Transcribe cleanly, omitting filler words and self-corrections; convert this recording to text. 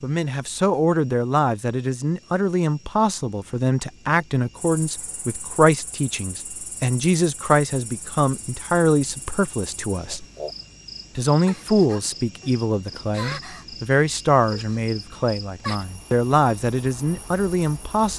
but men have so ordered their lives that it is utterly impossible for them to act in accordance with Christ's teachings, and Jesus Christ has become entirely superfluous to us. Does only fools speak evil of the clay? The very stars are made of clay like mine. Their lives that it is utterly impossible